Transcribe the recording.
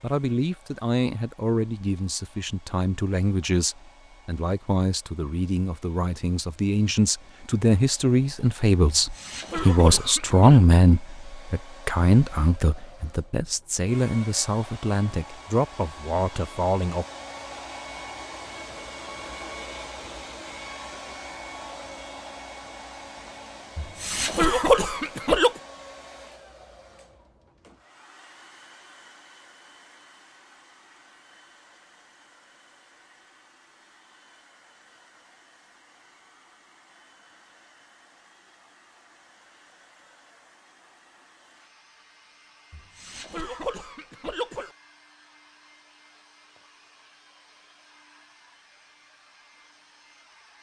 but I believed that I had already given sufficient time to languages, and likewise to the reading of the writings of the ancients, to their histories and fables. He was a strong man, a kind uncle, and the best sailor in the South Atlantic. Drop of water falling off.